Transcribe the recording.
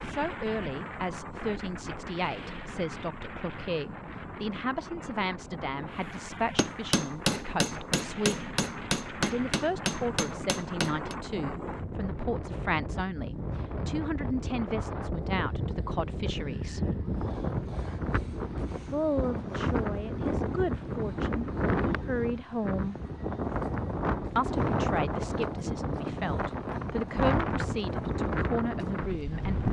So early as 1368, says Dr. Cloquet, the inhabitants of Amsterdam had dispatched fishermen to the coast of Sweden, and in the first quarter of 1792, from the ports of France only, 210 vessels went out into the cod fisheries. Full of joy at his good fortune, he hurried home. Must have betrayed the scepticism we felt, for the Colonel proceeded to a corner of the room and